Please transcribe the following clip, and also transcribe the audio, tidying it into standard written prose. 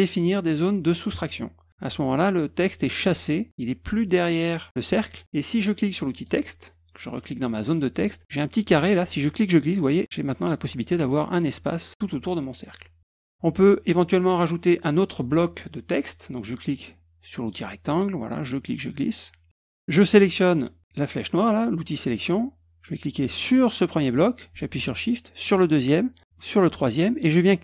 définir des zones de soustraction. À ce moment-là, le texte est chassé, il est plus derrière le cercle, et si je clique sur l'outil texte, je reclique dans ma zone de texte, j'ai un petit carré là, si je clique, je glisse, vous voyez, j'ai maintenant la possibilité d'avoir un espace tout autour de mon cercle. On peut éventuellement rajouter un autre bloc de texte, donc je clique sur l'outil rectangle, voilà, je clique, je glisse. Je sélectionne la flèche noire là, l'outil sélection, je vais cliquer sur ce premier bloc, j'appuie sur Shift, sur le deuxième, sur le troisième, et je viens